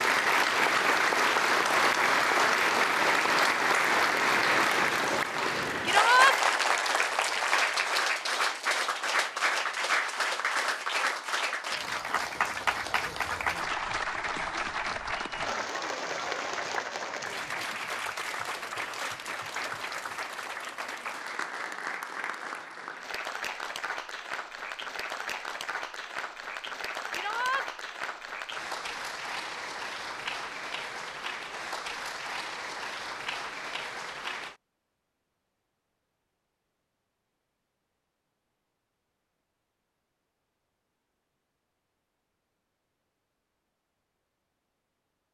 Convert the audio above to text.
(no speech)